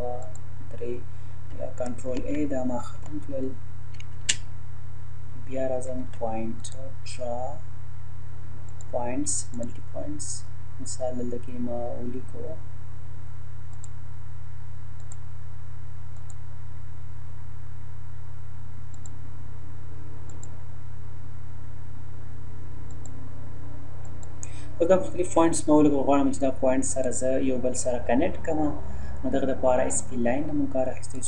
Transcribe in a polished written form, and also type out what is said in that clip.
3 یا کنټرول A دا ما ختم کړل بیا راځم پوینټ ډرا پوینټس ملټي پوینټس مثال دلته کې ما ولیکو دا مختلف پوینټس ما ولګو غواړم چې دا پوینټ سره زه یو بل سره کنیکټ کړم نو دغه لپاره SP لاین هم کار اخیستی